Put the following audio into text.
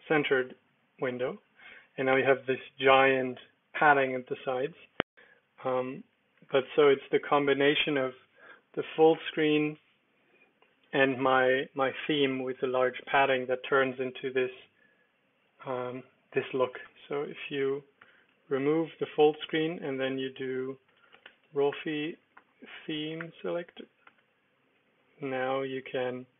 centered window. And now we have this giant padding at the sides. But so it's the combination of the full screen and my theme with the large padding that turns into this this look. So if you remove the full screen and then you do Rolfi theme selected, now you can